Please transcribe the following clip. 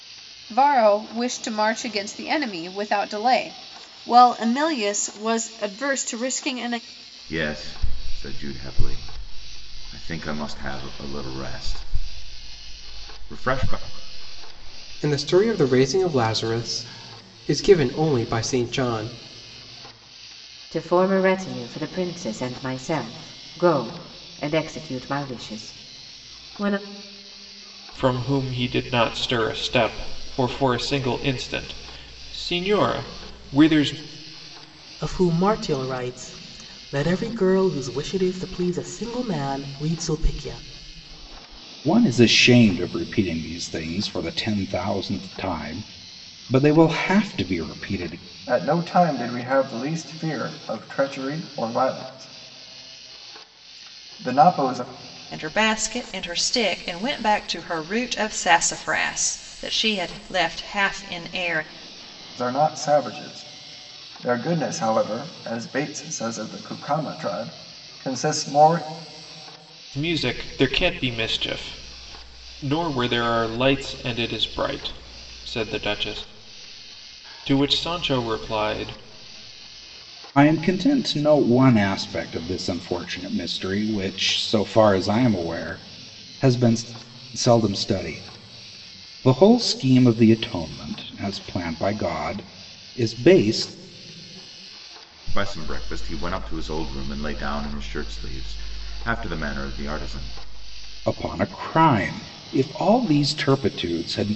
Varro wished to march against the enemy without delay, while Emilius was averse to risking an... Yes, said Jude heavily. I think I must have a little rest. Refreshed by... And the story of the raising of Lazarus is given only by St. John. To form a retinue for the princess and myself, go and execute my wishes. From whom he did not stir a step, or for a single instant. Signora, whither's... Of whom Martial writes, let every girl whose wish it is to please a single man read Sulpicia. One is ashamed of repeating these things for the 10,000th time, but they will have to be repeated. At no time did we have the least fear of treachery or violence. The Napos and her basket and her stick, and went back to her root of sassafras that she had left half in air. They're not savages. Their goodness, however, as Bates says of the Kukama tribe, consists more... Music, there can't be mischief, nor where there are lights and it is bright, said the Duchess. To which Sancho replied, I am content to note one aspect of this unfortunate mystery, which, so far as I am aware, has been seldom studied. The whole scheme of the atonement, as planned by God, is based... By some breakfast, he went up to his old room and lay down in his shirt sleeves, after the manner of the artisan. Upon a crime. If all these turpitudes had